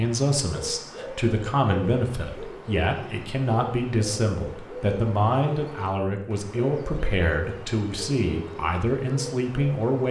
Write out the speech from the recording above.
Osimus to the common benefit. Yet it cannot be dissembled that the mind of Alaric was ill prepared to receive, either in sleeping or waking,